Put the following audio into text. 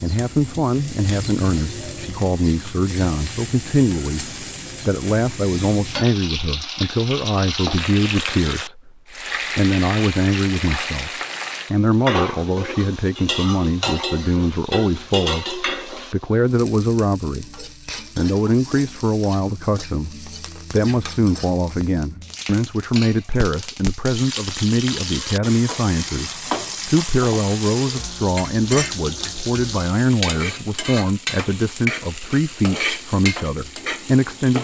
and half in fun and half in earnest, she called me Sir John so continually that at last I was almost angry with her, until her eyes were bedewed with tears. And then I was angry with myself. And their mother, although she had taken some money, which the Doones were always full of, declared that it was a robbery, and though it increased for a while the custom, that must soon fall off again. Which were made at Paris in the presence of a committee of the Academy of Sciences. 2 parallel rows of straw and brushwood supported by iron wires were formed at the distance of 3 feet from each other, and extended